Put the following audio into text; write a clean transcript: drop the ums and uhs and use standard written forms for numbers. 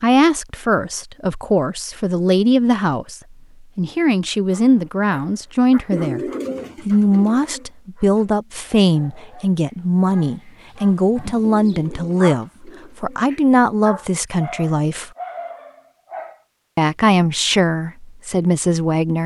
I asked first, of course, for the lady of the house, and hearing she was in the grounds, joined her there. You must build up fame and get money and go to London to live, for I do not love this country life. Back, I am sure, said Mrs. Wagner.